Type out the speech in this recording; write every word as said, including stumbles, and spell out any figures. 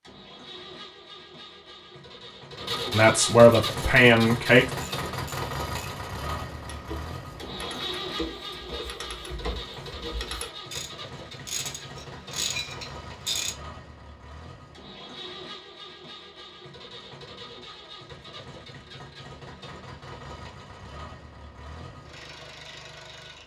And that's where the pancake...